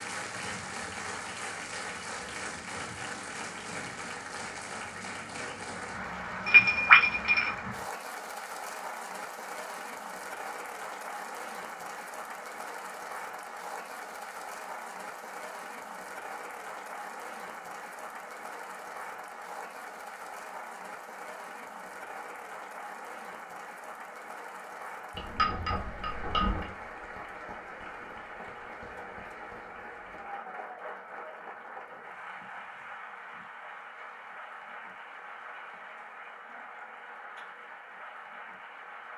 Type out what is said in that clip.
(no speech)